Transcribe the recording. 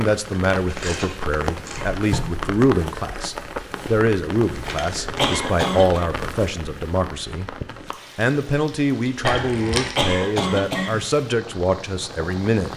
That's the matter with Gopher Prairie, at least with the ruling class. There is a ruling class, despite all our professions of democracy. And the penalty we tribal rulers pay is that our subjects watch us every minute.